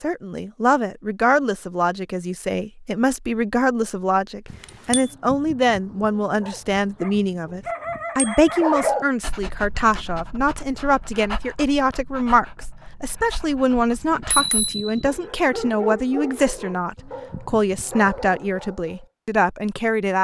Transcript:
Certainly, love it, regardless of logic, as you say. It must be regardless of logic, and it's only then one will understand the meaning of it. I beg you most earnestly, Kartashov, not to interrupt again with your idiotic remarks, especially when one is not talking to you and doesn't care to know whether you exist or not, Kolya snapped out irritably. Stood up and carried it out.